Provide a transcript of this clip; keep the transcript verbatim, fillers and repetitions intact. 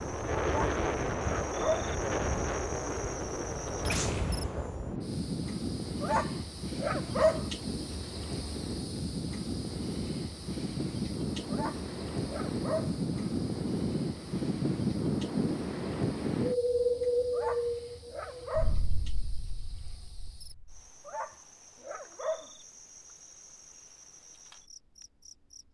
(no speech)